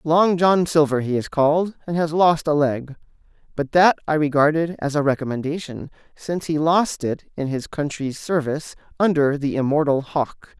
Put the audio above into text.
Long John Silver he is called, and has lost a leg. But that I regarded as a recommendation, since he lost it in his country's service under the immortal Hawk,